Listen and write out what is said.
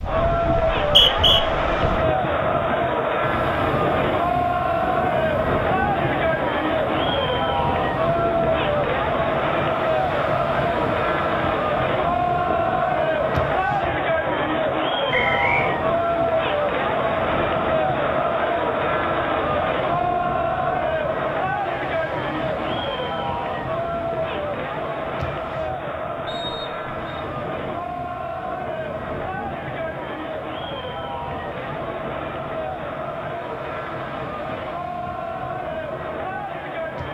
(no speech)